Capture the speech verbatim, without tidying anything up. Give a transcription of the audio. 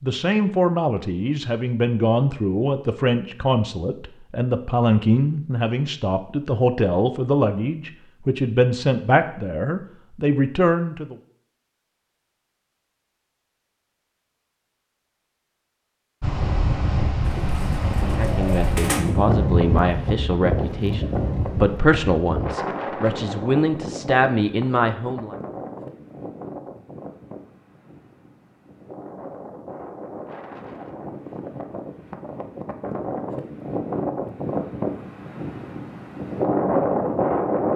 The same formalities having been gone through at the French consulate, and the palanquin having stopped at the hotel for the luggage, which had been sent back there, they returned to the hacking methods and possibly my official reputation, but personal ones. Wretches willing to stab me in my homeland.